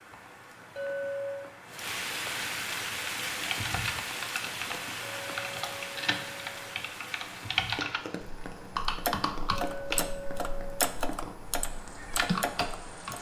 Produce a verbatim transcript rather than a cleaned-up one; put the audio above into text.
(no speech)